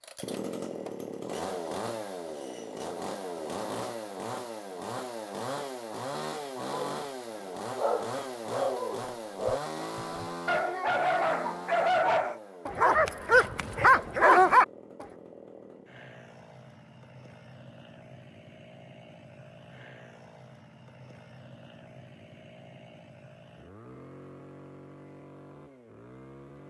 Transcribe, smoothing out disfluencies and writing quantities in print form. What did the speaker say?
(no speech)